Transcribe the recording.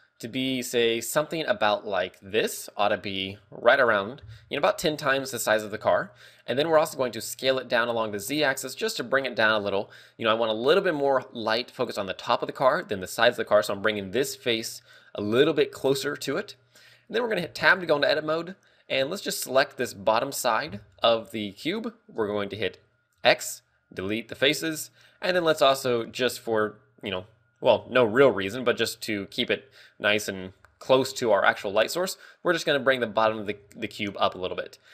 to be, say, something about like this, ought to be right around, about 10 times the size of the car. And then we're also going to scale it down along the z-axis just to bring it down a little. I want a little bit more light focused on the top of the car than the sides of the car, so I'm bringing this face a little bit closer to it. And then we're going to hit Tab to go into edit mode, and let's just select this bottom side of the cube. We're going to hit X, delete the faces, and then let's also, just for, well, no real reason, but just to keep it nice and close to our actual light source, we're just going to bring the bottom of the cube up a little bit.